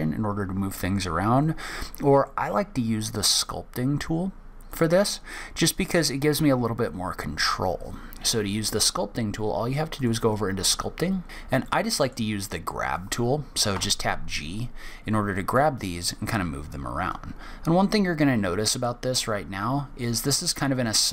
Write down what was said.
in order to move things around, or I like to use the sculpting tool for this just because it gives me a little bit more control. So to use the sculpting tool, all you have to do is go over into sculpting, and I just like to use the grab tool. So just tap G in order to grab these and kind of move them around. And one thing you're going to notice about this right now is this is kind of in a